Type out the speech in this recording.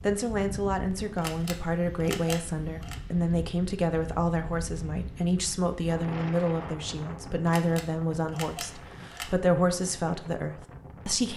Then Sir Launcelot and Sir Gawain departed a great way asunder, and then they came together with all their horses' might, and each smote the other in the middle of their shields, but neither of them was unhorsed, but their horses fell to the earth. Thus he